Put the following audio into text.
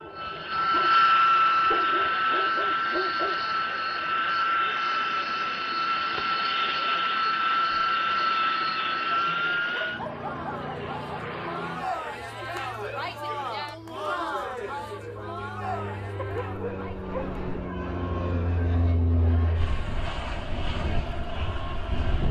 (no speech)